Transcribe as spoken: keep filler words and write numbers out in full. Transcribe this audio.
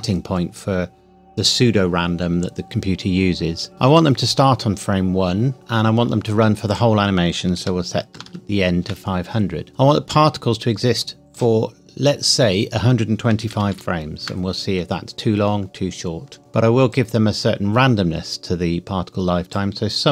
starting point for the pseudo-random that the computer uses. I want them to start on frame one, and I want them to run for the whole animation, so we'll set the end to five hundred. I want the particles to exist for, let's say, one hundred twenty-five frames, and we'll see if that's too long, too short. But I will give them a certain randomness to the particle lifetime, so some